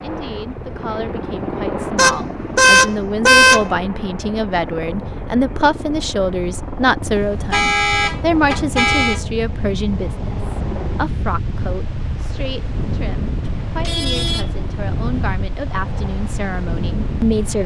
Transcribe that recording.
Indeed, the collar became quite small, as in the Windsor Holbein painting of Edward, and the puff in the shoulders not so rotund. There marches into history a Persian business. A frock coat, straight, trim, quite a near cousin to our own garment of afternoon ceremony. Maidservant